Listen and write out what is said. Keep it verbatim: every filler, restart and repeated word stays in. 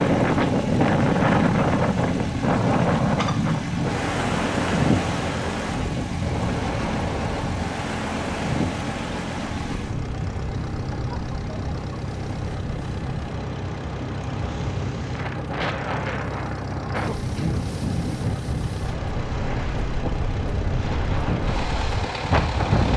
(no speech)